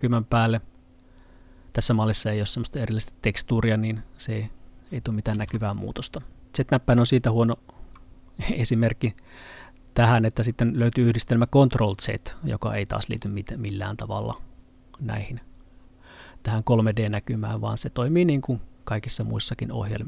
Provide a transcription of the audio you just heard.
kymän päälle. Tässä mallissa ei ole semmoista erillistä tekstuuria, niin se ei tule mitään näkyvää muutosta. Z-näppäin on siitä huono esimerkki tähän, että sitten löytyy yhdistelmä Ctrl-Z, joka ei taas liity millään tavalla tähän 3D-näkymään, vaan se toimii niin kuin kaikissa muissakin ohjelmissa.